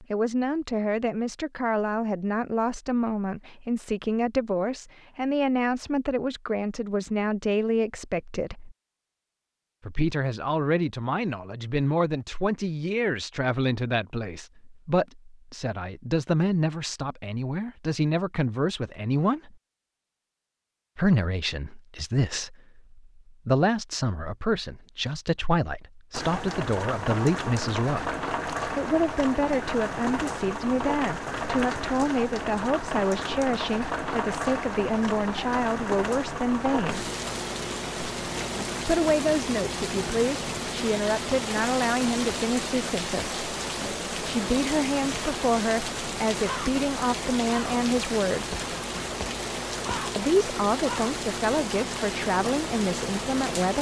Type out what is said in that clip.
It was known to her that Mr. Carlyle had not lost a moment in seeking a divorce, and the announcement that it was granted was now daily expected. For Peter has already, to my knowledge, been more than 20 years traveling to that place. But, said I, does the man never stop anywhere? Does he never converse with anyone? Her narration is this. The last summer, a person, just at twilight, stopped at the door of the late Mrs. Rugg. It would have been better to have undeceived me then, to have told me that the hopes I was cherishing for the sake of the unborn child were worse than vain. Put away those notes, if you please, she interrupted, not allowing him to finish his sentence. She beat her hands before her, as if beating off the man and his words. Are these all the thanks a fellow gives for traveling in this inclement weather?